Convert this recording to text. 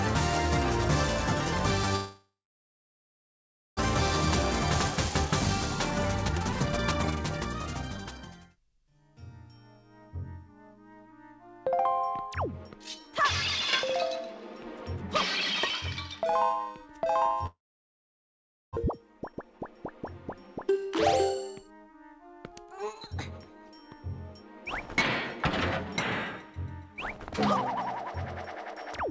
(no speech)